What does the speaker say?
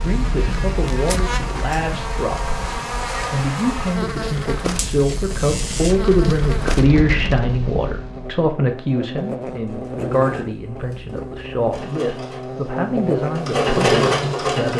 Drink this cup of water to the last drop. And the viewpoint is a simpleton silver cup full to the brim of clear, shining water. It's often accused him, in regard to the invention of the Shaw myth, of having designed a toilet rather